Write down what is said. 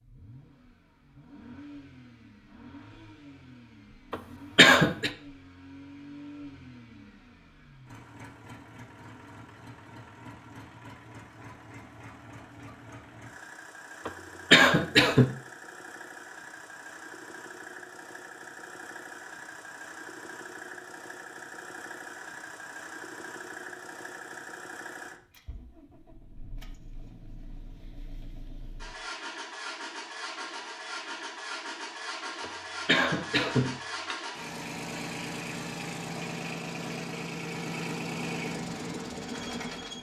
(no speech)